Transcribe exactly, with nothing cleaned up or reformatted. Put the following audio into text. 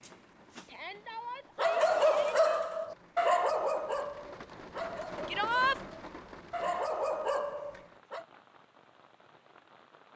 ten dollars? Are you kidding me? Get off!